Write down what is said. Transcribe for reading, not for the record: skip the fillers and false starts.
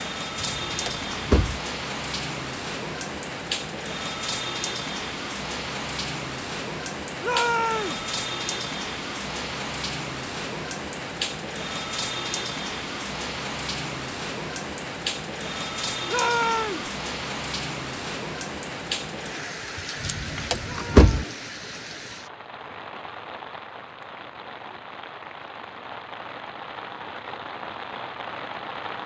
(no speech)